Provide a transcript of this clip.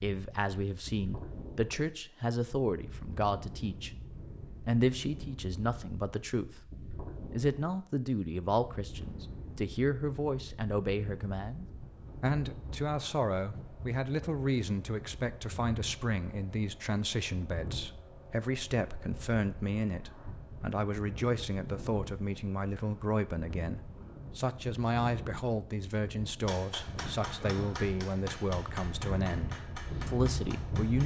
If, as we have seen, the Church has authority from God to teach, and if she teaches nothing but the truth, is it not the duty of all Christians to hear her voice and obey her commands? And, to our sorrow, we had little reason to expect to find a spring in these transition beds. Every step confirmed me in it, and I was rejoicing at the thought of meeting my little Gräuben again. Such as my eyes behold these virgin stores, such they will be when this world comes to an end. Felicity, were you